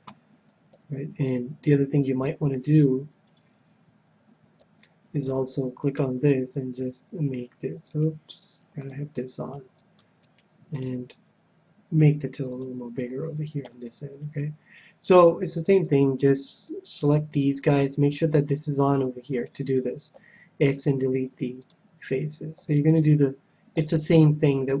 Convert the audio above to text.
Right? And the other thing you might want to do is also click on this and just make this. Oops, gotta have this on. And make the tool a little more bigger over here on this end. Okay, so it's the same thing. Just select these guys. Make sure that this is on over here to do this. X and delete the faces. So you're going to do it's the same thing that